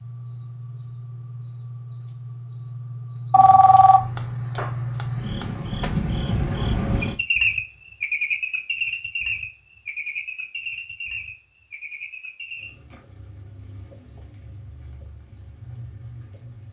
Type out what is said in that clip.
(no speech)